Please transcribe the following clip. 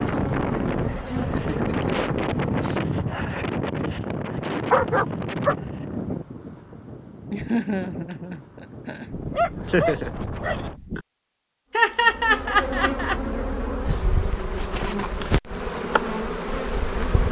(no speech)